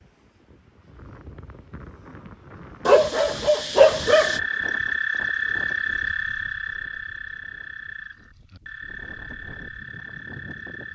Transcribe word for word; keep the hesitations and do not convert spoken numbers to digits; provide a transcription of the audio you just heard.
(no speech)